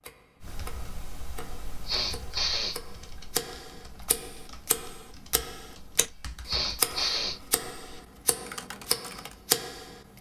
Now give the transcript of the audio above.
(no speech)